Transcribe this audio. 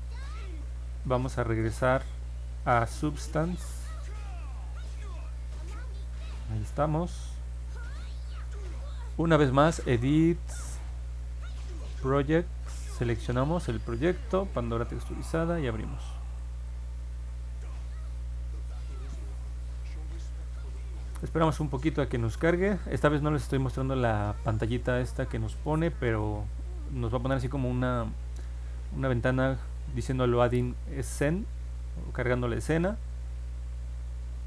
Vamos a regresar a Substance. Ahí estamos. Una vez más, Edit, Project. Seleccionamos el proyecto, Pandora texturizada y abrimos. Esperamos un poquito a que nos cargue. Esta vez no les estoy mostrando la pantallita esta que nos pone, pero nos va a poner así como una ventana diciendo loading scene, o cargando la escena.